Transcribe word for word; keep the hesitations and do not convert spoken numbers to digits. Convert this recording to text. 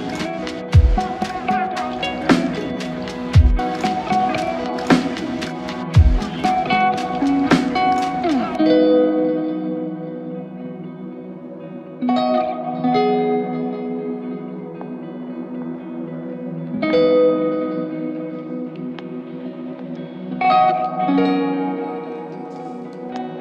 (no speech)